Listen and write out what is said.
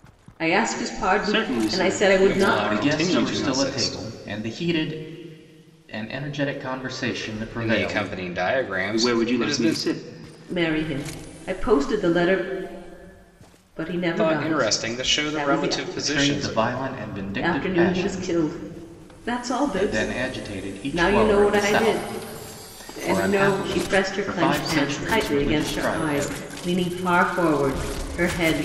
I asked his pardon, certainly, and I said I would not. The guests are still at table, and the heated and energetic conversation that prevailed. The accompanying diagrams. Where would you like me to sit? Marry him. I posted the letter, but he never got it. Interesting to show the relative positions. The violent and vindictive afternoon he was killed. That's all, Bibbs. Then agitated each now you know what I did. And no, she pressed her clenched hands tightly against her eyes, leaning far forward, her head